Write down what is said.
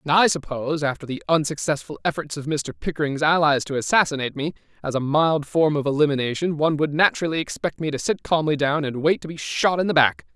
Now I suppose, after the unsuccessful efforts of Mr. Pickering's allies to assassinate me, as a mild form of elimination, one would naturally expect me to sit calmly down and wait to be shot in the back.